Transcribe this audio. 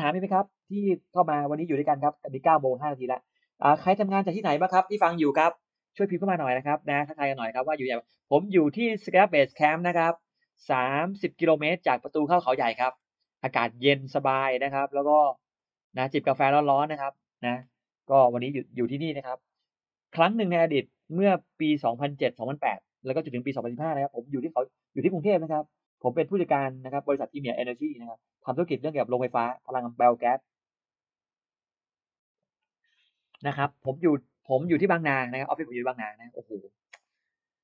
ถามมีไหมครับที่เข้ามาวันนี้อยู่ด้วยกันครับตอนนี้9:05 นาทีแล้วใครทำงานจากที่ไหนบ้างครับที่ฟังอยู่ครับช่วยพิมพ์เข้ามาหน่อยนะครับนะทักทายกันหน่อยครับว่าอยู่อย่างผมอยู่ที่ Scrap Base Camp นะครับ30 กิโลเมตรจากประตูเข้าเขาใหญ่ครับอากาศเย็นสบายนะครับแล้วก็นะจิบกาแฟร้อนๆนะครับนะก็วันนี้อยู่ที่นี่นะครับครั้งหนึ่งในอดีตเมื่อปี 2007-2008 แล้วก็จนถึงปี 2015 นะครับผมอยู่ที่กรุงเทพนะครับผมเป็นผู้จัดการนะครับบริษัทอีเมียเอเนอร์จีนะครับทำธุรกิจเรื่องเกี่ยวกับโรงไฟฟ้าพลังงานไบโอแก๊สนะครับผมอยู่ที่บางนานะครับออฟฟิศผมอยู่บางนานะโอ้โห